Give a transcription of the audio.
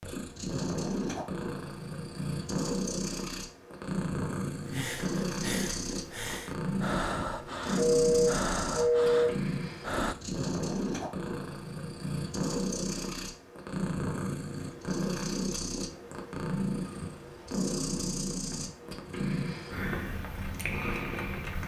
(no speech)